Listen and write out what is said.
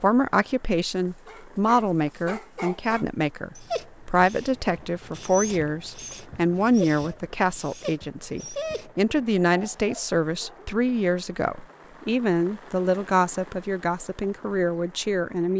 former occupation, model maker and cabinet maker, private detective for 4 years, and 1 year with the Castle Agency. Entered the United States service 3 years ago. Even the little gossip of your gossiping career would cheer and amuse